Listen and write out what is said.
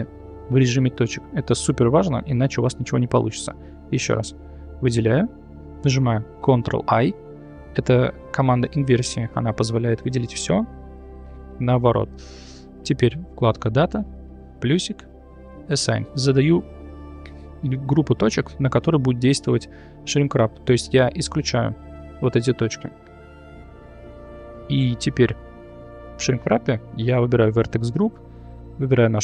в режиме точек. Это супер важно, иначе у вас ничего не получится. Еще раз. Выделяю, нажимаю Ctrl-I. Это команда инверсии, она позволяет выделить все наоборот. Теперь вкладка Data, плюсик, Assign. Задаю группу точек, на которые будет действовать Shrink Wrap. То есть я исключаю вот эти точки. И теперь в Shrink Wrap я выбираю Vertex Group, выбираю наш